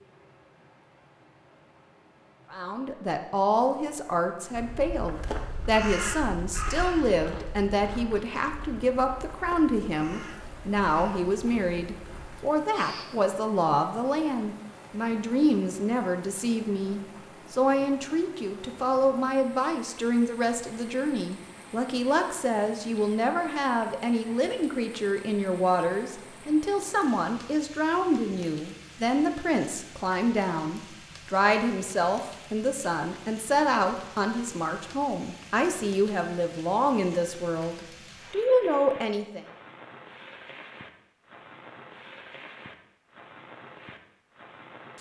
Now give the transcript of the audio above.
Found that all his arts had failed, that his son still lived, and that he would have to give up the crown to him now he was married, for that was the law of the land. My dreams never deceive me, so I entreat you to follow my advice during the rest of the journey. Lucky Luck says you will never have any living creature in your waters until someone is drowned in you. Then the prince climbed down, dried himself in the sun, and set out on his march home. I see you have lived long in this world. Do you know anything?